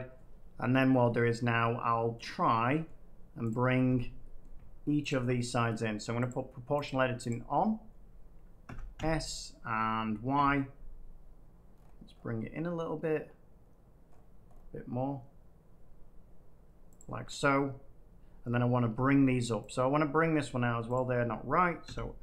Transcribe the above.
And then what I'll do is now I'll try and bring each of these sides in. So I'm going to put proportional editing on, S and Y. Let's bring it in a little bit more, like so. And then I want to bring these up. So I want to bring this one out as well. They're not right. So